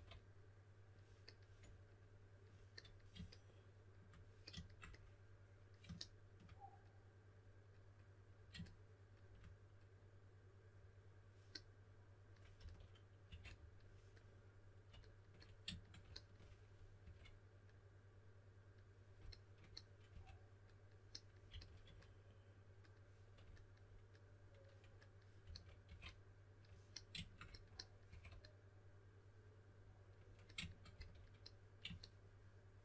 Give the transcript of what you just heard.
(no speech)